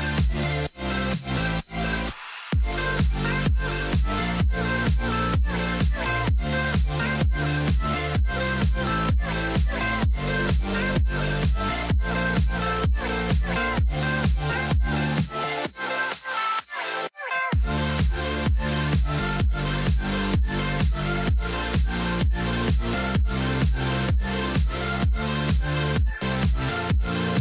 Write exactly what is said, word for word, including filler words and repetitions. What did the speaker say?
(no speech)